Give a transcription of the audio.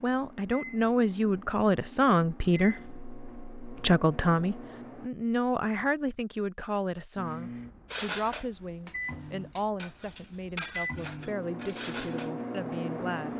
"Well, I don't know as you would call it a song, Peter," chuckled Tommy. "No, I hardly think you would call it a song." He dropped his wings, and all in a second made himself look fairly disreputable instead of being glad.